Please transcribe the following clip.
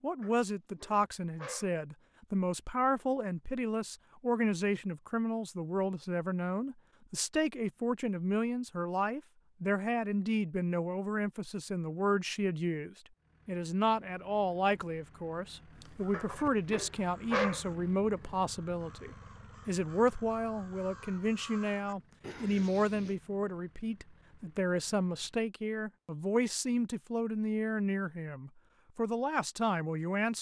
What was it the toxin had said? The most powerful and pitiless organization of criminals the world has ever known? The stake a fortune of millions, her life? There had indeed been no overemphasis in the words she had used. It is not at all likely, of course, but we prefer to discount even so remote a possibility. Is it worthwhile? Will it convince you now, any more than before, to repeat that there is some mistake here? A voice seemed to float in the air near him. For the last time, will you answer?